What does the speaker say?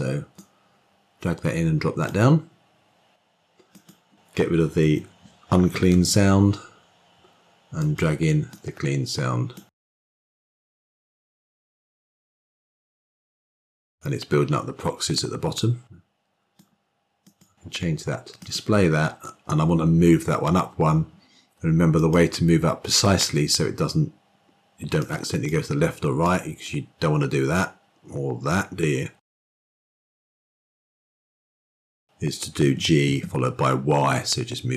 So drag that in and drop that down. Get rid of the unclean sound and drag in the clean sound. And it's building up the proxies at the bottom. And change that, display that, and I want to move that one up one. And remember the way to move up precisely so it doesn't, you don't accidentally go to the left or right, because you don't want to do that or that, do you? Is to do G followed by Y, so just move